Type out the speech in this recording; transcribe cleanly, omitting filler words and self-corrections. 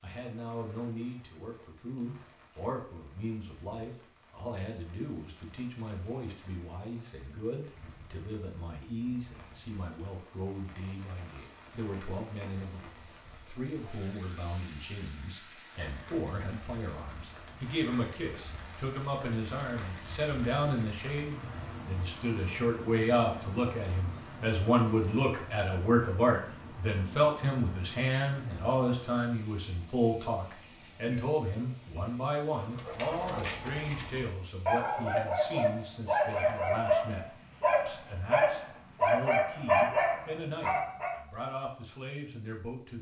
I had now no need to work for food or for means of life. All I had to do was to teach my boys to be wise and good, to live at my ease and see my wealth grow day by day. There were 12 men in the group, 3 of whom were bound in chains, and 4 had firearms. He gave him a kiss, took him up in his arms, set him down in the shade, then stood a short way off to look at him as one would look at a work of art, then felt him with his hand, and all this time he was in full talk, and told him, one by one, all the strange tales of what he had seen since they had last met. An axe, an old key, and a knife, brought off the slaves and their boat to